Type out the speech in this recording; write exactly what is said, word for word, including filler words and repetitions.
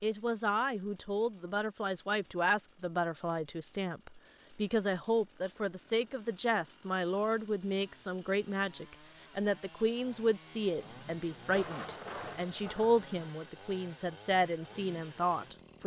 It was I who told the butterfly's wife to ask the butterfly to stamp, because I hoped that for the sake of the jest my lord would make some great magic, and that the queens would see it and be frightened. And she told him what the queens had said and seen and thought.